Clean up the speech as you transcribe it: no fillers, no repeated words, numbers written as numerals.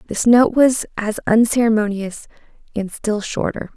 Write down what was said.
This note was as unceremonious and still shorter.